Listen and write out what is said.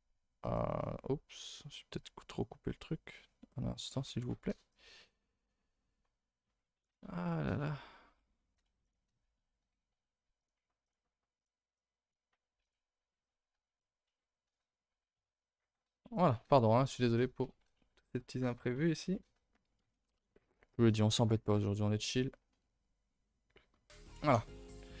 Oups, j'ai peut-être trop coupé le truc. Un instant, s'il vous plaît. Ah là là. Voilà, pardon, hein, je suis désolé pour ces petits imprévus ici. Je vous l'ai dit, on s'embête pas aujourd'hui, on est chill. Voilà.